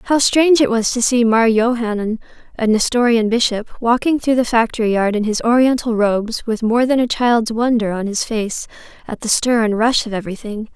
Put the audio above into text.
How strange it was to see Mar Yohanan, a Nestorian bishop, walking through the factory yard in his oriental robes with more than a child's wonder on his face at the stir and rush of everything.